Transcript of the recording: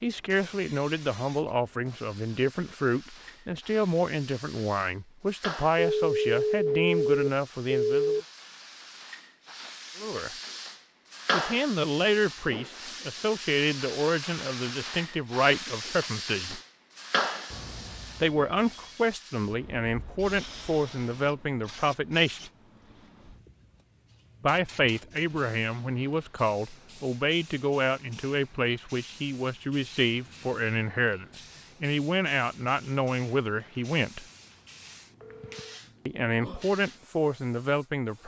He scarcely noted the humble offerings of indifferent fruit, and still more indifferent wine, which the pious Sophia had deemed good enough for the invisible lure. With him the later priest associated the origin of the distinctive rite of circumcision. They were unquestionably an important force in developing the prophet nation. By faith Abraham, when he was called, obeyed to go out into a place which he was to receive for an inheritance, and he went out not knowing whither he went. An important force in developing the